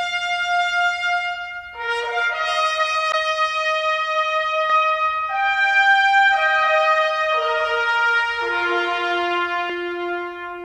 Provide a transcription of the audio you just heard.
(no speech)